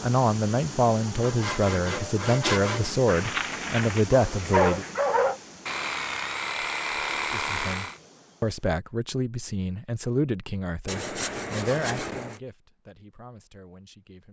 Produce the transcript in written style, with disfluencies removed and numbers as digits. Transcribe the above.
Anon the knight Balin told his brother of his adventure of the sword, and of the death of the lady horseback, richly beseen, and saluted King Arthur, and there asked him a gift that he promised her when she gave him